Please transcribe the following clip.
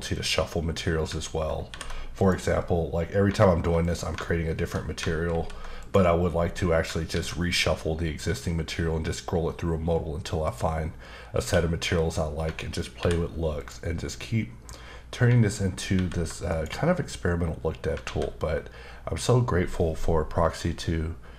to shuffle materials as well. For example, like every time I'm doing this, I'm creating a different material, but I would like to actually just reshuffle the existing material and just scroll it through a modal until I find a set of materials I like, and just play with looks and just keep turning this into this kind of experimental look dev tool. But I'm so grateful for Proxy to